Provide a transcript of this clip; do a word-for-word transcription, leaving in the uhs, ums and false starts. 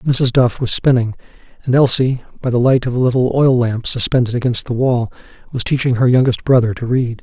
Missus Duff was spinning, and Elsie, by the light of a little oil lamp suspended against the wall, was teaching her youngest brother to read.